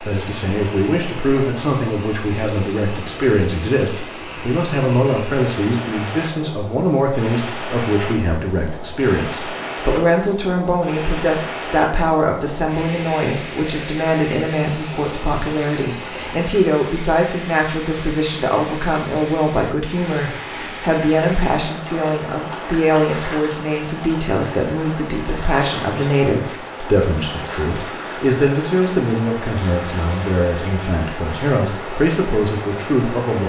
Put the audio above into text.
That is to say, if we wish to prove that something of which we have no direct experience exists, we must have among our premises the existence of one or more things of which we have direct experience. But Lorenzo Tornabuoni possessed that power of dissembling annoyance which is demanded in a man who courts popularity, and Tito, besides his natural disposition to overcome ill will by good humour, had the unimpassioned feeling of the alien towards names and details that move the deepest passion of the native. Its definition of truth is that it assumes the meaning of coherence now, whereas in fact coherence presupposes the truth of a